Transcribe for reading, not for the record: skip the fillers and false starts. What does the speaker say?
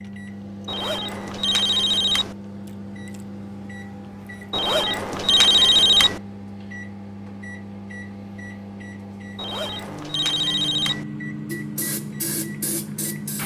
(no speech)